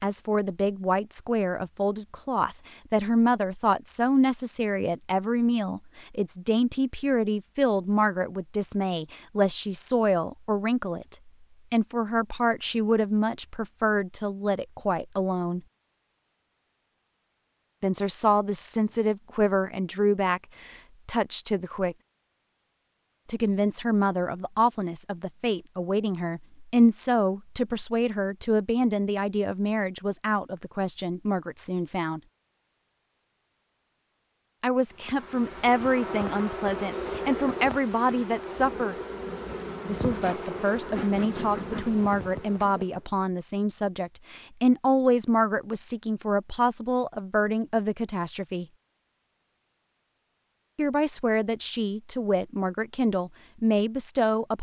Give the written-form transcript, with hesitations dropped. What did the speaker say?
As for the big white square of folded cloth that her mother thought so necessary at every meal, its dainty purity filled Margaret with dismay lest she soil or wrinkle it, and for her part she would have much preferred to let it quite alone. Spencer saw the sensitive quiver and drew back, touched to the quick. To convince her mother of the awfulness of the fate awaiting her, and so to persuade her to abandon the idea of marriage, was out of the question, Margaret soon found. "I was kept from everything unpleasant, and from everybody that suffered." This was but the first of many talks between Margaret and Bobby upon the same subject, and always Margaret was seeking for a possible averting of the catastrophe. "Hereby swear that she, to wit, Margaret Kendall, may bestow upon